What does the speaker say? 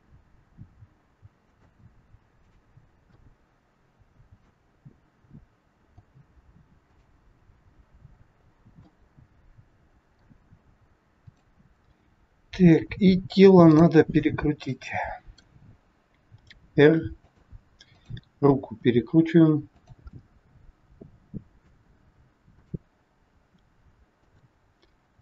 Так, и тело надо перекрутить. R. Руку перекручиваем.